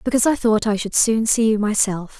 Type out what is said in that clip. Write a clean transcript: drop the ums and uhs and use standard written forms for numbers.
because I thought I should soon see you myself.